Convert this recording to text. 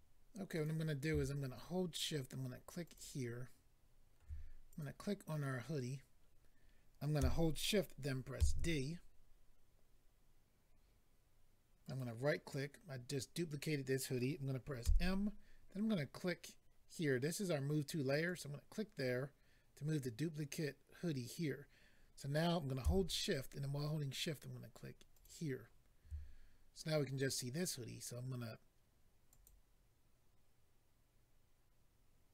Okay, what I'm going to do is I'm going to hold shift. I'm going to click here. I'm going to click on our hoodie. I'm going to hold shift, then press D. I'm going to right click. I just duplicated this hoodie. I'm going to press M. Then I'm going to click here. This is our move to layer. So I'm going to click there to move the duplicate hoodie here. So now I'm going to hold shift, and then while holding shift, I'm going to click here. So now we can just see this hoodie. So I'm going to